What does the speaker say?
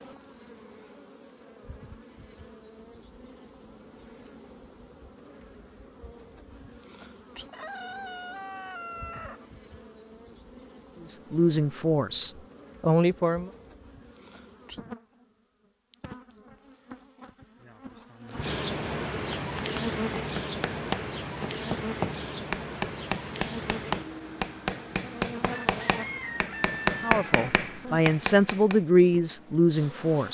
It's losing force. Only for... Powerful, by insensible degrees, losing force.